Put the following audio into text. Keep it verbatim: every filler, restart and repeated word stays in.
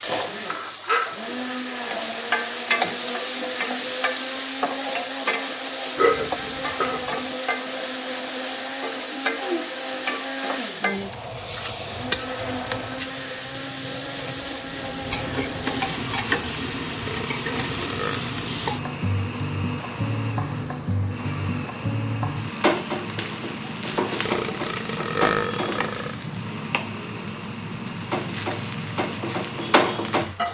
(no speech)